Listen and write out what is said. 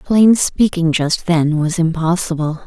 Plain speaking just then was impossible.